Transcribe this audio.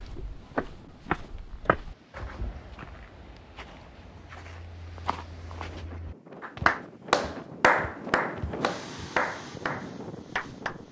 (no speech)